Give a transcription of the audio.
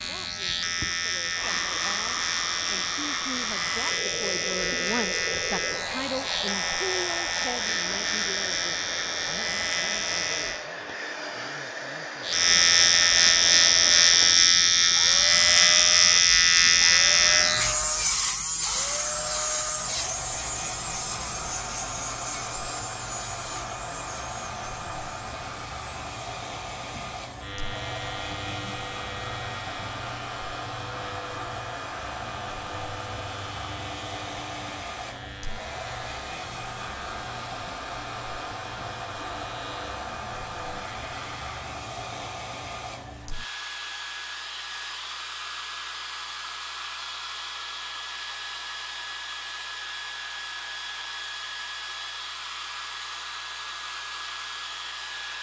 That is capital, said they all, and he who had brought the toy bird at once got the title Imperial Head Nightingale Bird. I have not been so very far, and I have found some strange things.